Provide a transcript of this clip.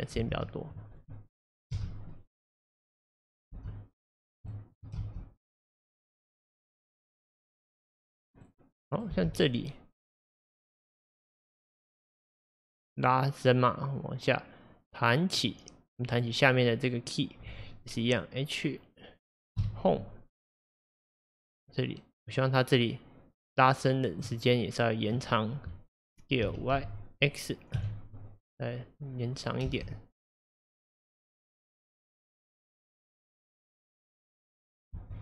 时间比较多。哦，像这里拉伸嘛，往下弹起，我们弹起下面的这个 key 也是一样 ，H Home 这里，我希望它这里拉伸的时间也是要延长 ，Scale Y X， 再延长一点。